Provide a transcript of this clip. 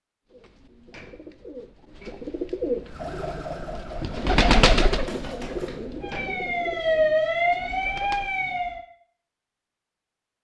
(no speech)